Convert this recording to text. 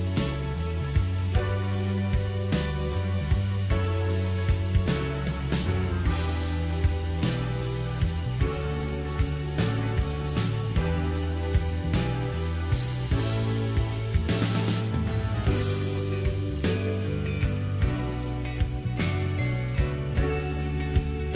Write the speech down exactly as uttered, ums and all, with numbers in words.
(no speech)